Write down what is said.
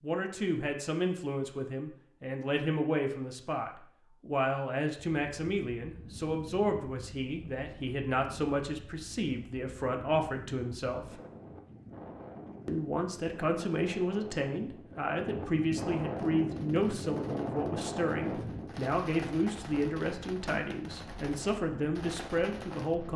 1 or 2 had some influence with him and led him away from the spot, while as to Maximilian, so absorbed was he that he had not so much as perceived the affront offered to himself. And once that consummation was attained, I, that previously had breathed no syllable of what was stirring, now gave loose to the interesting tidings, and suffered them to spread through the whole